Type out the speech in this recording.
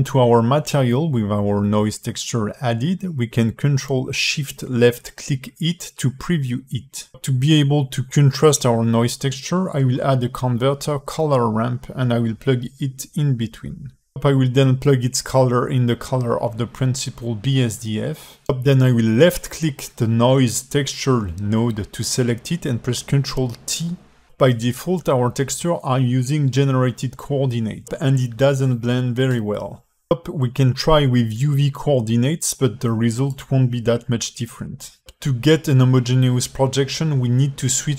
Into our material with our noise texture added, we can Control Shift left click it to preview it. To be able to contrast our noise texture, I will add a converter color ramp and I will plug it in between. I will then plug its color in the color of the principal BSDF. Then I will left click the noise texture node to select it and press Ctrl T. By default, our texture are using generated coordinates and it doesn't blend very well. We can try with UV coordinates, but the result won't be that much different. To get an homogeneous projection, we need to switch